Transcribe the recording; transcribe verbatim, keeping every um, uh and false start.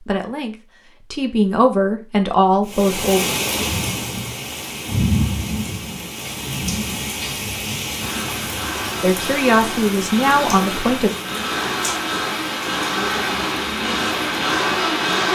But at length, tea being over, and all, both old... Their curiosity was now on the point of